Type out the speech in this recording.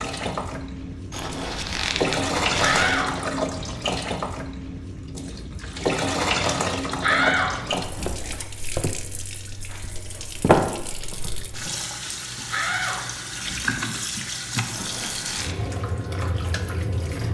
(no speech)